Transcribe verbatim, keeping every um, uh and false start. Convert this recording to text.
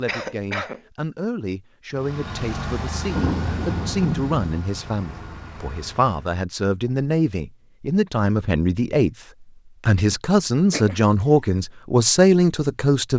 athletic games and early showing a taste for the sea that seemed to run in his family, for his father had served in the Navy in the time of Henry the Eighth, and his cousin, Sir John Hawkins, was sailing to the coast of